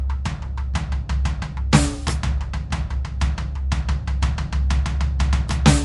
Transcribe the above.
(no speech)